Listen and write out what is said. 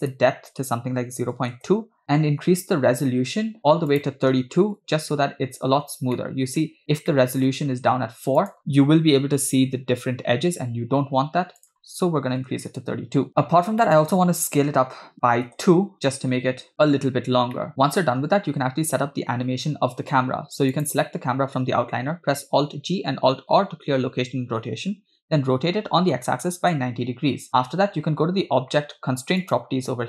the depth to something like 0.2 and increase the resolution all the way to 32 just so that it's a lot smoother. You see, if the resolution is down at 4, you will be able to see the different edges and you don't want that. So we're going to increase it to 32. Apart from that, I also want to scale it up by 2 just to make it a little bit longer. Once you're done with that, you can actually set up the animation of the camera. So you can select the camera from the outliner, press Alt-G and Alt-R to clear location and rotation. Then rotate it on the x-axis by 90 degrees. After that, you can go to the object constraint properties over